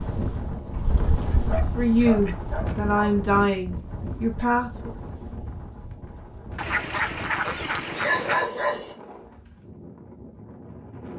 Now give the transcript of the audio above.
For you that I am dying. Your path